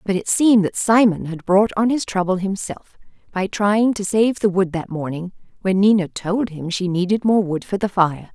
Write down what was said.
But it seemed that Simon had brought on his trouble himself by trying to save the wood that morning when Nina told him she needed more wood for the fire.